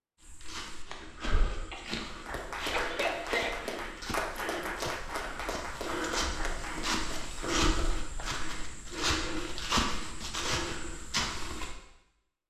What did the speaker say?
(no speech)